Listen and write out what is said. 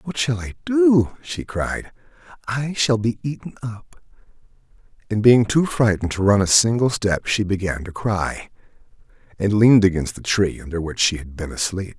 "What shall I do?" she cried. "I shall be eaten up." And being too frightened to run a single step, she began to cry, and leaned against the tree under which she had been asleep.